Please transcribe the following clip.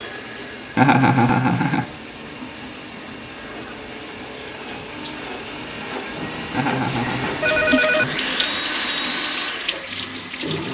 (no speech)